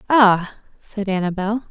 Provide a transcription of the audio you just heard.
"Ah," said Annabel.